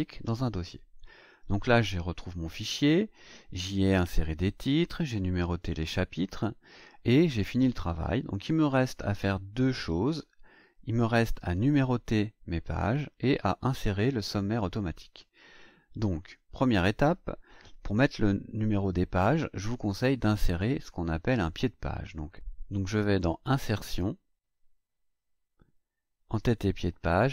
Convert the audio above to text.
dans un dossier. Donc là, je retrouve mon fichier, j'y ai inséré des titres, j'ai numéroté les chapitres et j'ai fini le travail. Donc il me reste à faire deux choses. Il me reste à numéroter mes pages et à insérer le sommaire automatique. Donc, première étape, pour mettre le numéro des pages, je vous conseille d'insérer ce qu'on appelle un pied de page. Donc je vais dans Insertion, en tête et pied de page,